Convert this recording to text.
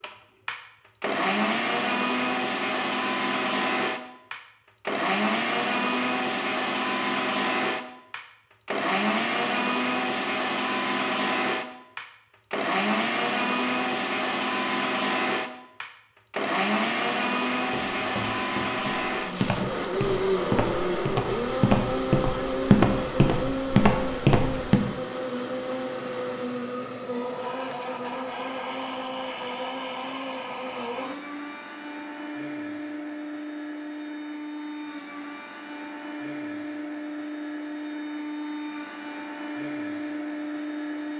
(no speech)